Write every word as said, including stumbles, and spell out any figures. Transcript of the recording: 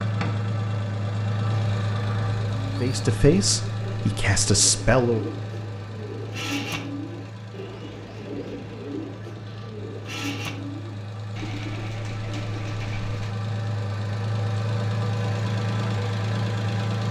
Face to face, he cast a spell over.